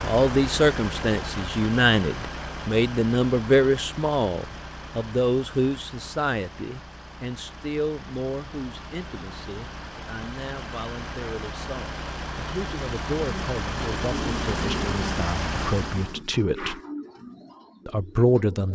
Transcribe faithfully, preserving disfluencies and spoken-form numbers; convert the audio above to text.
All these circumstances united made the number very small of those whose society, and still more whose intimacy, I now voluntarily sought. The closing of the door of Parliament was thus interpreted in a style appropriate to it, are broader than